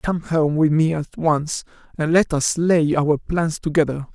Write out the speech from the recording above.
Come home with me at once, and let us lay our plans together.